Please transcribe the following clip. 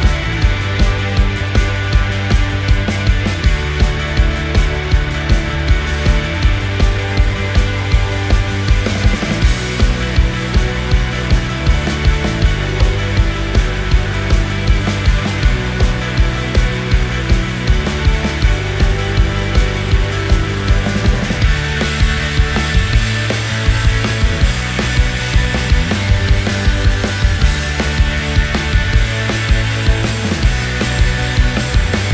(no speech)